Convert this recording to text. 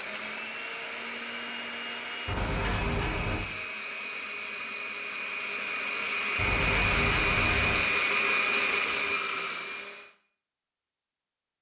(no speech)